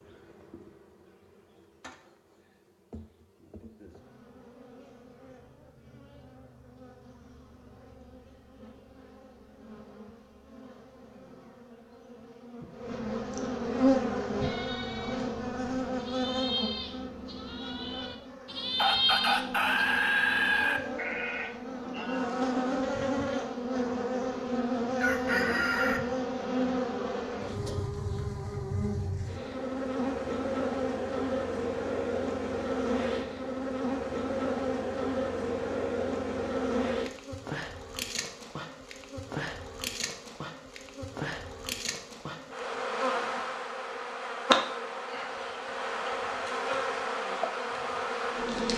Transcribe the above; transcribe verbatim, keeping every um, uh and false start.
(no speech)